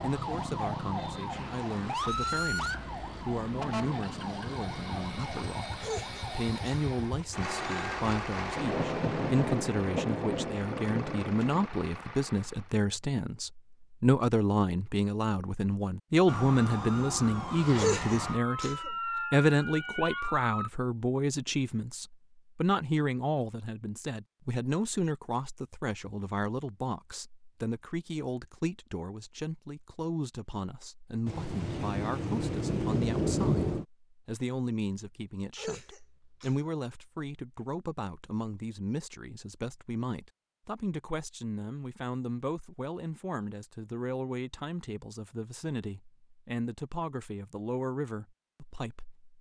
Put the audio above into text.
In the course of our conversation, I learned that the ferrymen, who are more numerous on the lower than on the upper rock, pay an annual license fee of $5 each, in consideration of which they are guaranteed a monopoly of the business at their stands, no other line being allowed within one. The old woman had been listening eagerly to this narrative, evidently quite proud of her boy's achievements, but not hearing all that had been said. We had no sooner crossed the threshold of our little box than the creaky old cleat door was gently closed upon us and buttoned by our hostess upon the outside, as the only means of keeping it shut, and we were left free to grope about among these mysteries as best we might. Stopping to question them, we found them both well informed as to the railway timetables of the vicinity, and the topography of the lower river, the Pipe,